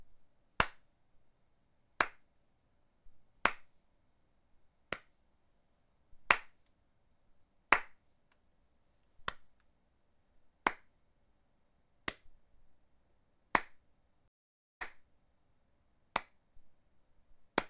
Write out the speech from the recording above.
(no speech)